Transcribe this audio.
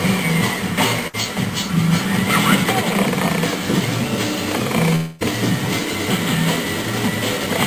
(no speech)